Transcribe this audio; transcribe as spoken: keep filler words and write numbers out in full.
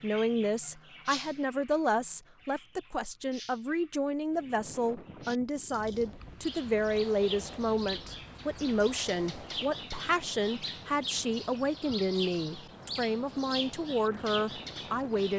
Knowing this, I had nevertheless left the question of rejoining the vessel undecided to the very latest moment. What emotion, what passion had she awakened in me? Frame of mind toward her, I waited